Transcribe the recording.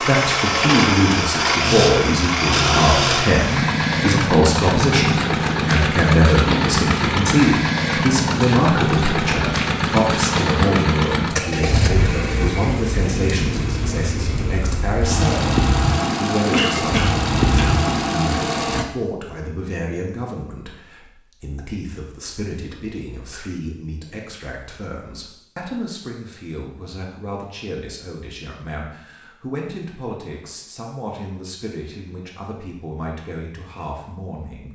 That's the key of the root of 64 is equal to half of 10 is a false proposition, and can never be distinctly conceived. This remarkable creature, Fox in the Morning Room, late Vaudeville, was one of the sensational successes of the next Paris summer. The relics of the confusion bought by the Bavarian government in the teeth of the spirited bidding of 3 meat extract firms. Latimer Springfield was a rather cheerless, oldish young man who went into politics somewhat in the spirit in which other people might go into half mourning.